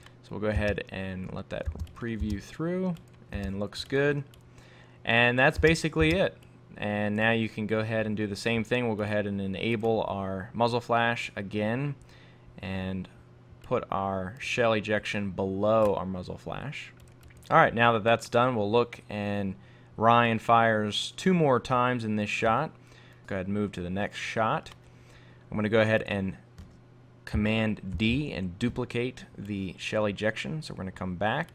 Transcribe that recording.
So we'll go ahead and let that preview through, and looks good. And that's basically it. And now you can go ahead and do the same thing. We'll go ahead and enable our muzzle flash again and put our shell ejection below our muzzle flash. Alright, now that that's done, we'll look, and Ryan fires 2 more times in this shot. Go ahead and move to the next shot. I'm going to go ahead and Command D and duplicate the shell ejection. So we're going to come back,